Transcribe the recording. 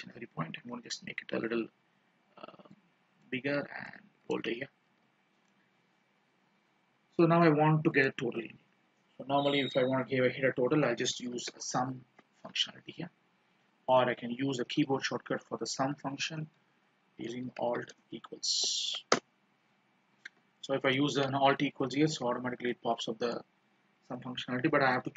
January point. I'm going to just make it a little bigger and bolder here. So now I want to get a total in it. So normally if I want to give a header total, I'll just use a sum functionality here, or I can use a keyboard shortcut for the sum function using alt equals. So if I use an alt equals here, so automatically it pops up the sum functionality, but I have to